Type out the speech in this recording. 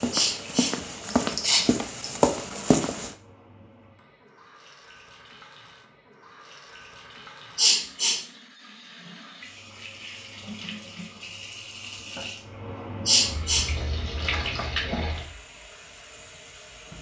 (no speech)